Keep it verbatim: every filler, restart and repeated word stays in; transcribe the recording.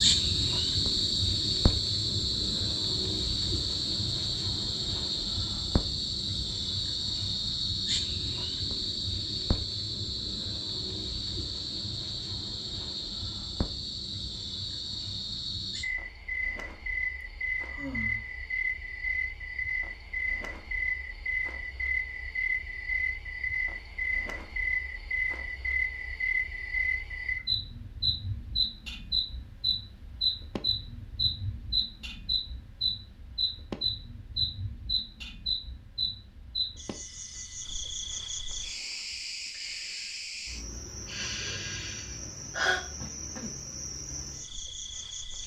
(no speech)